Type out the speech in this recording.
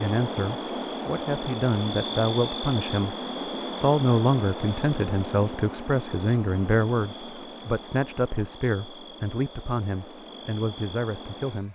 In answer, What hath he done that thou wilt punish him? Saul no longer contented himself to express his anger in bare words, but snatched up his spear, and leaped upon him, and was desirous to kill him.